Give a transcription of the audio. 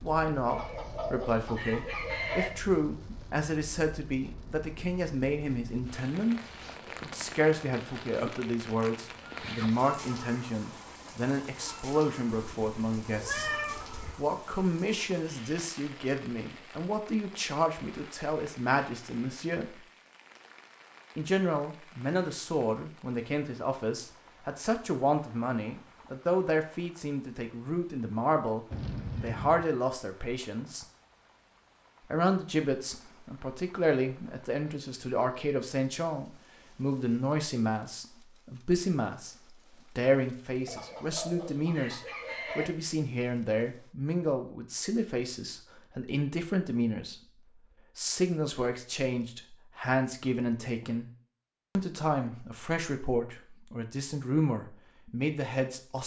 "Why not?" replied Fouquet. "If true, as it is said to be, that the king has made him his intendant?" But scarcely had Fouquet uttered these words with a marked intention, than an explosion broke forth among the guests. "What commission is this you give me, and what do you charge me to tell his majesty, monsieur?" In general, men of the sword, when they came to this office, had such a want of money, that though their feet seemed to take root in the marble, they hardly lost their patience. Around the gibbets, and particularly at the entrances to the Arcade of Saint Jean, moved a noisy mass, a busy mass. Daring faces, resolute demeanours, were to be seen here and there, mingled with silly faces and indifferent demeanours. Signals were exchanged, hands given and taken. From time to time a fresh report, or a distant rumour, made the heads